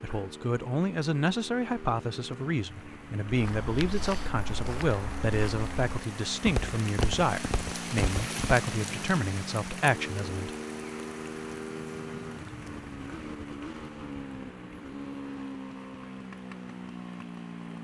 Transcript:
It holds good only as a necessary hypothesis of reason, in a being that believes itself conscious of a will, that is, of a faculty distinct from mere desire, namely, the faculty of determining itself to action as an end.